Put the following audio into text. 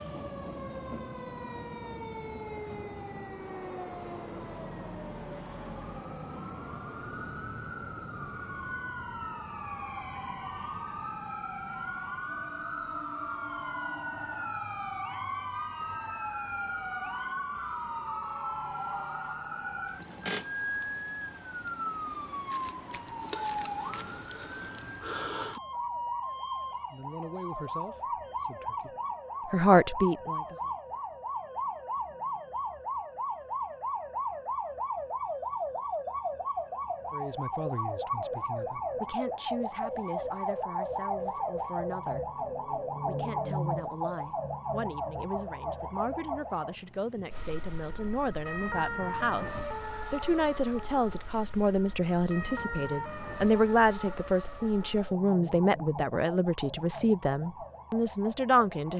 Then run away with herself, said Turkey. Her heart beat like the heart. Phrase my father used when speaking of him. We can't choose happiness either for ourselves or for another. We can't tell where that will lie. One evening it was arranged that Margaret and her father should go the next day to Milton Northern and look out for a house. Their 2 nights at hotels had cost more than Mr. Hale had anticipated, and they were glad to take the first clean, cheerful rooms they met with that were at liberty to receive them. And this Mr. Donkin, to